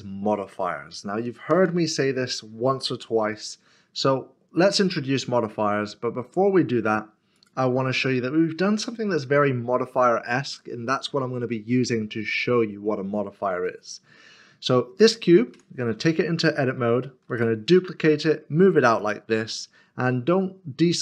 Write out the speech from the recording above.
modifiers. Now, you've heard me say this once or twice, so let's introduce modifiers. But before we do that, I want to show you that we've done something that's very modifier-esque, and that's what I'm going to be using to show you what a modifier is. So this cube, we're going to take it into edit mode, we're going to duplicate it, move it out like this, and don't